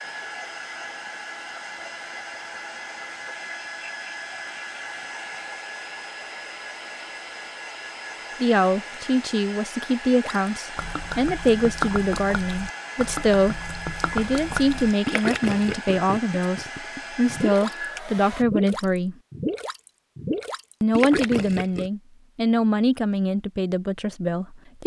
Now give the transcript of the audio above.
The owl, Chi-Chi, was to keep the accounts, and the pig was to do the gardening. But still, they didn't seem to make enough money to pay all the bills, and still, the doctor wouldn't worry. No one to do the mending, and no money coming in to pay the butcher's bill.